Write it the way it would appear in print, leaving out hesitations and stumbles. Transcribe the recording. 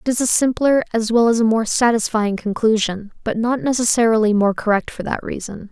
It is a simpler as well as a more satisfying conclusion, but not necessarily more correct for that reason.